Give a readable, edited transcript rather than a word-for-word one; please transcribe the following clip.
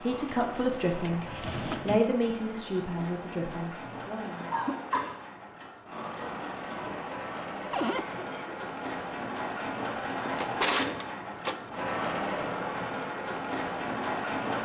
Heat a cup full of dripping. Lay the meat in the stew pan with the dripping.